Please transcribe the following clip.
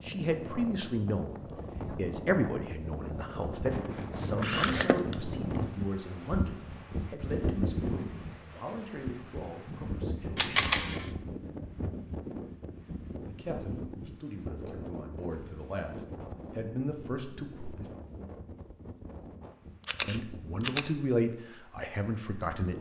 she had previously known, as everybody had known in the house, that some unsettled proceeding of yours in London had led to Miss Brooke voluntary withdrawal from her situation. The captain, whose duty would have kept him on board to the last, had been the first to quote it. And, wonderful to relate, I haven't forgotten it